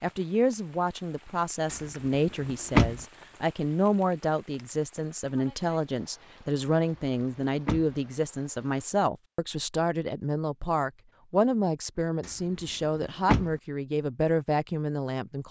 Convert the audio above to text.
After years of watching the processes of nature, he says, I can no more doubt the existence of an intelligence that is running things than I do of the existence of myself. Works were started at Menlo Park. One of my experiments seemed to show that hot mercury gave a better vacuum in the lamp than